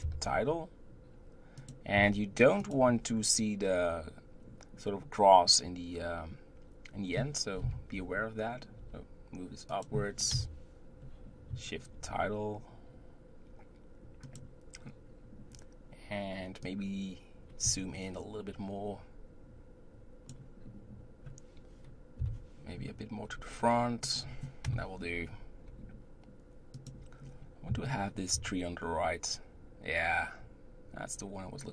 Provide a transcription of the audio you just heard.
title, and you don't want to see the sort of cross in the end, so be aware of that. So move this upwards, shift title, and maybe zoom in a little bit more, maybe a bit more to the front. That will do. I want to have this tree on the right. Yeah, that's the one I was